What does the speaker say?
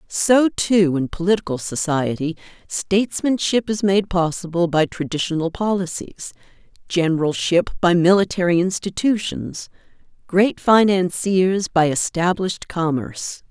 So too in political society, statesmanship is made possible by traditional policies, generalship by military institutions, great financiers by established commerce.